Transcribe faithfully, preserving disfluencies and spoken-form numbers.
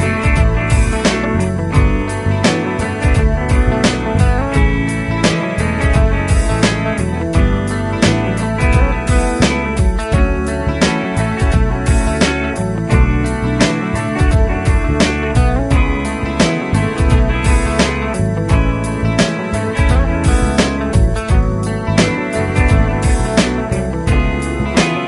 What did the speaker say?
(no speech)